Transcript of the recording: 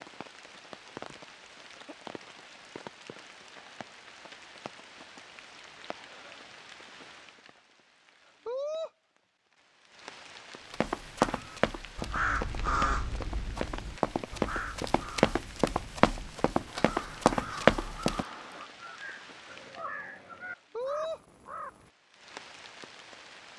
(no speech)